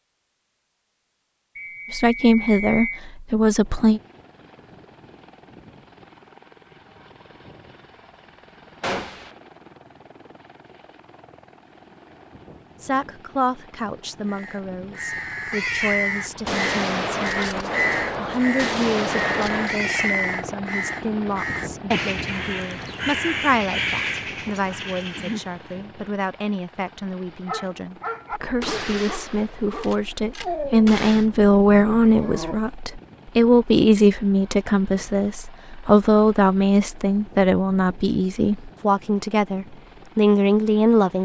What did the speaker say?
First I came hither, there was a plain sackcloth couch the monk arose, with toil his stiffened knees he reeled, 100 years had flung their snows on his thin locks in floating field. "Mustn't cry like that," the Vice Warden said sharply, but without any effect on the weeping children. "Cursed be the smith who forged it, and the anvil whereon it was wrought. It will be easy for me to compass this, although thou mayest think that it will not be easy." Walking together, lingeringly and lovingly,